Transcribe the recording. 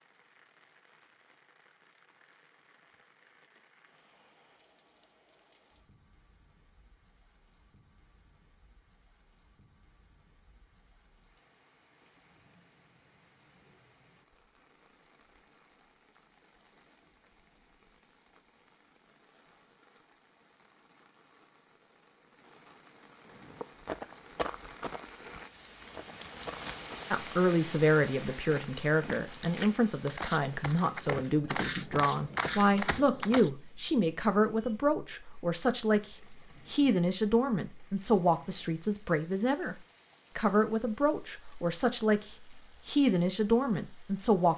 Early severity of the Puritan character, an inference of this kind could not so indubitably be drawn. Why, look you, she may cover it with a brooch, or such like heathenish adornment, and so walk the streets as brave as ever. Cover it with a brooch, or such like heathenish adornment, and so walk